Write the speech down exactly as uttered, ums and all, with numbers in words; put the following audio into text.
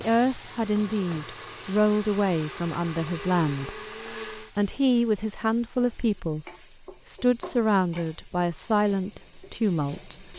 Earth had indeed rolled away from under his land, and he, with his handful of people, stood surrounded by a silent tumult.